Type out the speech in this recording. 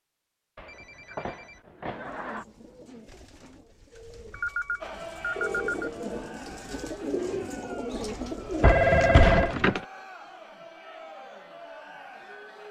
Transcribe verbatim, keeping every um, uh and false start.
(no speech)